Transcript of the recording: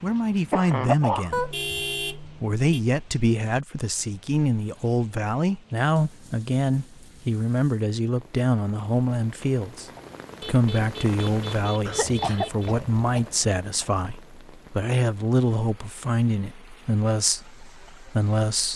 Where might he find them again? Were they yet to be had for the seeking in the old valley? Now, again, he remembered as he looked down on the homeland fields. Come back to the old valley seeking for what might satisfy. But I have little hope of finding it, unless...